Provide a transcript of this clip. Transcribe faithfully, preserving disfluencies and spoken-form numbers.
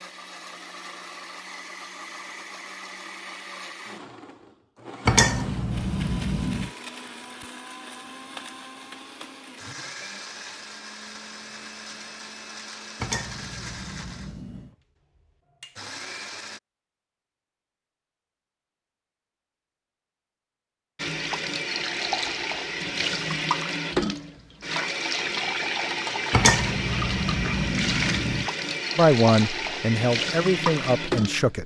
By one, and held everything up and shook it.